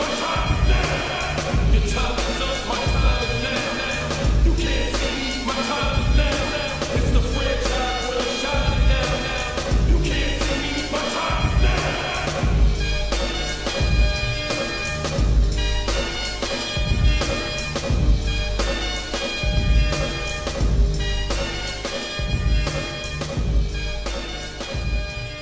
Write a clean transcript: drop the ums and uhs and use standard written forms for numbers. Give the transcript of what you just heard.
(no speech)